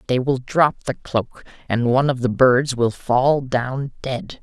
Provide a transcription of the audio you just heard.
They will drop the cloak, and one of the birds will fall down dead.